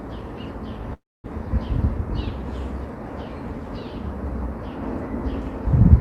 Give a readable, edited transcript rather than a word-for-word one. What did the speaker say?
(no speech)